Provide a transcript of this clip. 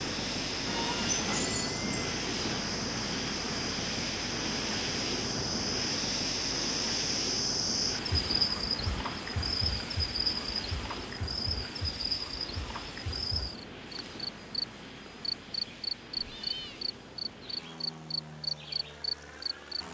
(no speech)